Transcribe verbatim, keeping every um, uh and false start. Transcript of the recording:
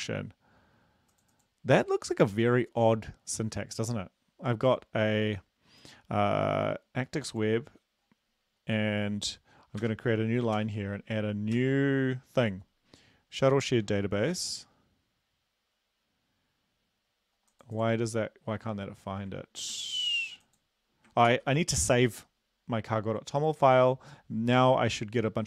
function. That looks like a very odd syntax, doesn't it? I've got a uh, Actix Web, and I'm going to create a new line here and add a new thing. Shuttle shared database. Why does that, why can't that find it? I, I need to save my cargo dot toml file. Now I should get a bunch